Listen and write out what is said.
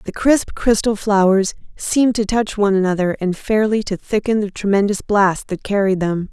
The crisp crystal flowers seemed to touch one another and fairly to thicken the tremendous blast that carried them.